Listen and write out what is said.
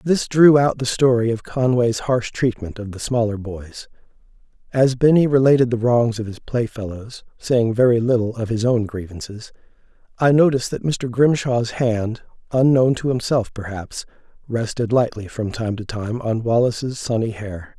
This drew out the story of Conway's harsh treatment of the smaller boys. As Benny related the wrongs of his playfellows, saying very little of his own grievances, I noticed that Mr. Grimshaw's hand, unknown to himself perhaps, rested lightly from time to time on Wallace's sunny hair.